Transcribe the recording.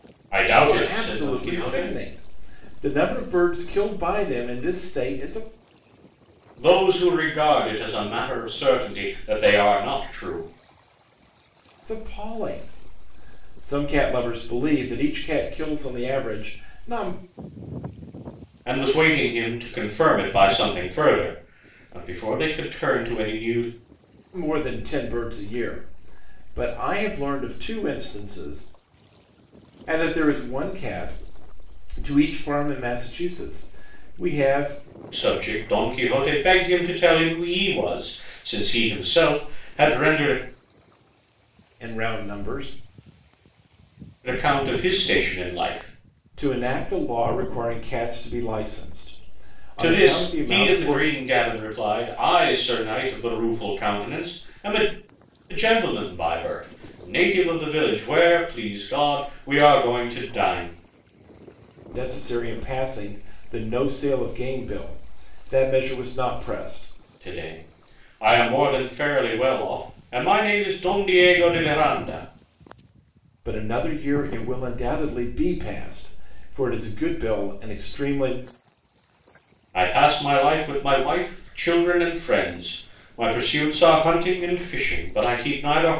I doubt it. Absolutely sickening. The number of birds killed by them in this state is a... Those who regard it as a matter of certainty that they are not true. It's appalling. Some cat lovers believe that each cat kills on the average and was waiting him to confirm it by something further. But before they could turn to any news... More than 10 birds a year. But I have learned of 2 instances, and that there is 1 cat to each farm in Massachusetts. We have... Subject Don Quixote begged him to tell him who he was, since he himself had rendered it in round numbers an account of his station in life. To enact a law requiring cats to be licensed. To this, he of the Green Gavin replied, I, Sir Knight of the Rueful Countenance, am a gentleman by birth, native of the village where, please God, we are going to dine. Necessary in passing the No Sale of Game Bill. That measure was not pressed. Today, I am more than fairly well off, and my name is Don Diego de Miranda. But another year it will undoubtedly be passed, for it is a good bill and extremely... I pass my life with my wife, children, and friends. My pursuits are hunting and fishing, but I keep neither